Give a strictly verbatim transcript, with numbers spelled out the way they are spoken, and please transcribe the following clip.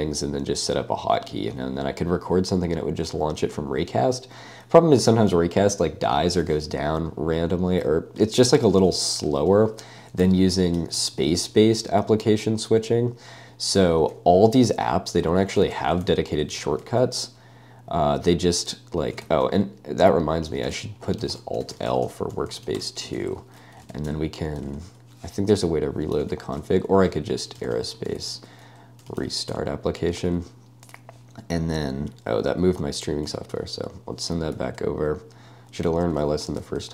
things and then just set up a hotkey, and, and then I could record something and it would just launch it from Raycast. Problem is sometimes Raycast like dies or goes down randomly, or it's just like a little slower than using space-based application switching. So all these apps, they don't actually have dedicated shortcuts. Uh, they just like, oh, and that reminds me, I should put this Alt L for Workspace two, and then we can, I think there's a way to reload the config, or I could just Aerospace restart application. And then, oh, that moved my streaming software, so let's send that back over. Should have learned my lesson the first time.